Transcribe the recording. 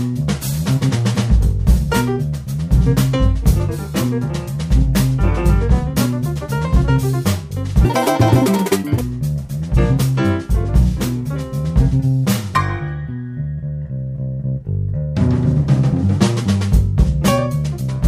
(no speech)